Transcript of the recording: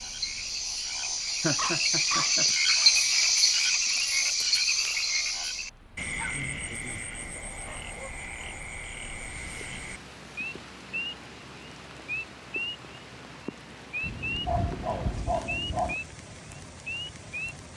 (no speech)